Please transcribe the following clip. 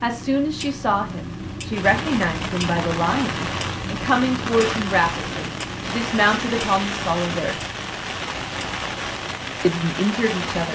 As soon as she saw him, she recognized him by the lion, and coming towards him rapidly, dismounted upon the solid earth. They entered each other